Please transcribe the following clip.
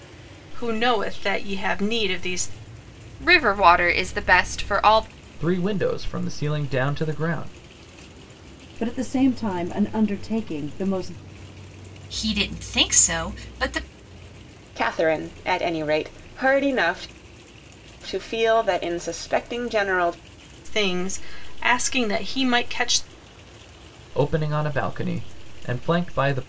Who knoweth that ye have need of these? River water is the best for all. 3 windows from the ceiling down to the ground. But at the same time, an undertaking, the most... He didn't think so, but the... Catherine, at any rate, heard enough to feel that in suspecting General things, asking that he might catch... Opening on a balcony, and flanked by the...